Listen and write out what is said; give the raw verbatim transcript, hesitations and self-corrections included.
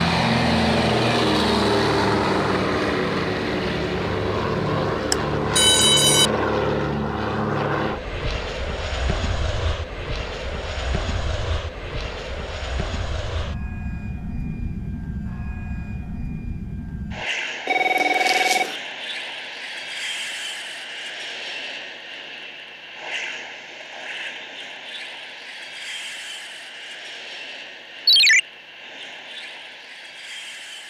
(no speech)